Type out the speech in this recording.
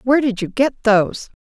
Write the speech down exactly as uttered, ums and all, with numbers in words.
Where did you get those?